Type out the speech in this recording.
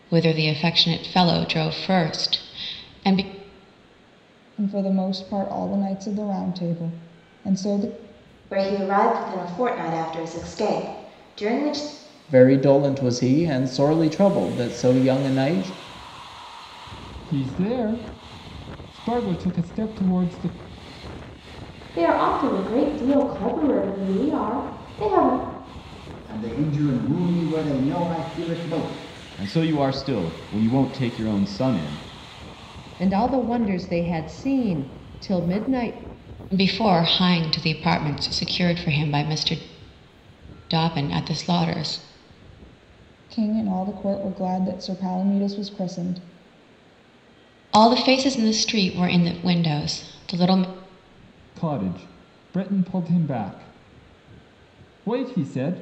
whither the affectionate fellow drove first, and for the most part all the knights of the Round Table, and so where he arrived within a fortnight after his escape, during which very dolent was he, and sorely troubled that so young a knight. He's there. Spargo took a step towards the... They are often a great deal cleverer than we are. They have... And they injure and wound me where they know I feel it most. And so you are still, when you won't take your own son in. And all the wonders they had seen, till midnight, before hieing to the apartments secured for him by Mr. Dobbin at the Slaughters. King and all the court were glad that Sir Palomides was christened. All the faces in the street were in the windows. The little cottage. Breton pulled him back. Wait, he said.